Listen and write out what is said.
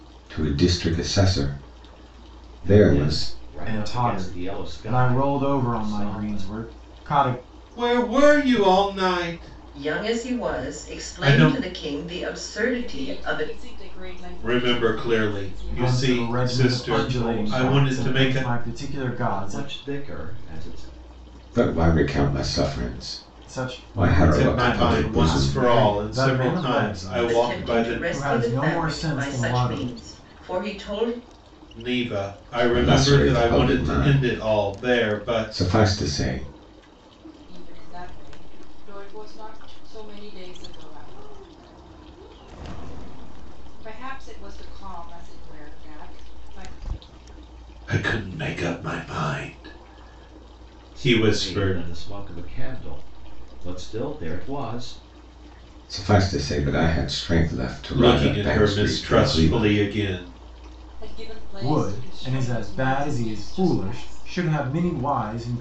to a district assessor. There was... And tottered. And I rolled over on my greensword. Where were you all night? Young as he was, explained to the king the absurdity of it. Remember clearly. You see, sister, I wanted to make my particular gods much thicker as it's. But why recount my sufferings? Why had I looked my mind once for all, and several times I walked by the... Who has no more sense than a lot of means. For he told Neva, I remember that I wanted to end it all there, but... Suffice to say... Though it was not so many days ago. Perhaps it was the calm, as it were, that... I couldn't make up my mind. He whispered. In the smoke of a candle. But still, there it was. Suffice to say that I had strength left to ride up Bank Street mistrustfully again. Wood, and is as bad as he is foolish, should have many wise and